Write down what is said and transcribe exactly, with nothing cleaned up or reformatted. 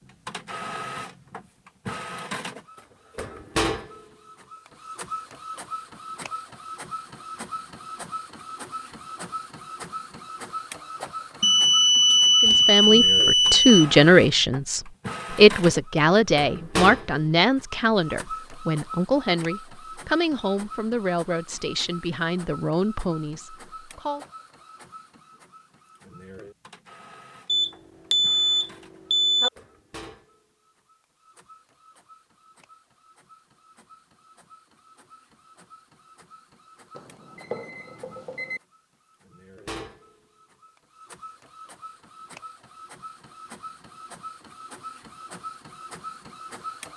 Family for two generations. It was a gala day marked on Nan's calendar when Uncle Henry, coming home from the railroad station behind the roan ponies, called.